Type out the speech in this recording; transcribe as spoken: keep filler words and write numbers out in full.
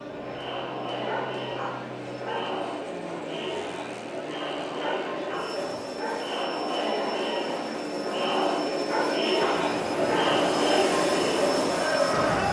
(no speech)